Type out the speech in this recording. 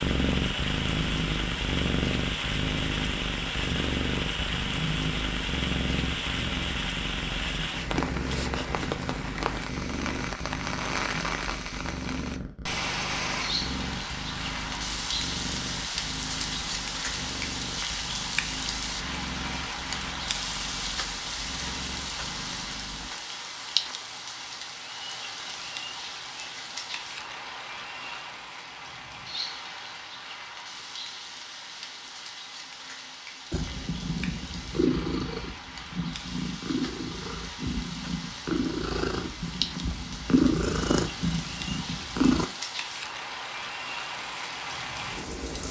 (no speech)